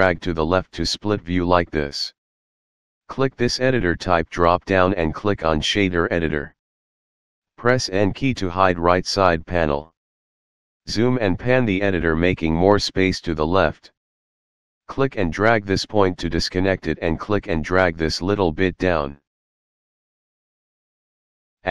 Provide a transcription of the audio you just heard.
drag to the left to split view like this. Click this editor type drop down and click on shader editor. Press N key to hide right side panel. Zoom and pan the editor, making more space to the left. Click and drag this point to disconnect it and click and drag this little bit down.